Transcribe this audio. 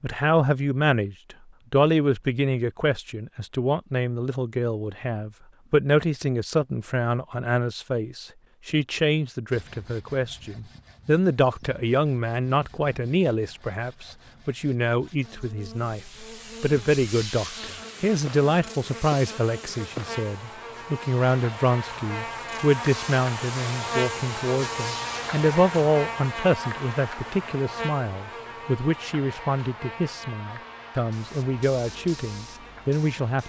But how have you managed?" Dolly was beginning a question as to what name the little girl would have, but noticing a sudden frown on Anna's face, she changed the drift of her question. Then the doctor, a young man, not quite a nihilist perhaps, but you know, eats with his knife, but a very good doctor. "Here's a delightful surprise, Alexei," she said, looking round at Vronsky, who had dismounted and was walking towards them, and above all unpleasant was that particular smile with which she responded to his smile. "Comes and we go out shooting, then we shall have